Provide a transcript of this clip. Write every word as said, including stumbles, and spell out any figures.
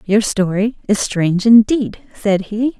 "Your story is strange indeed," said he.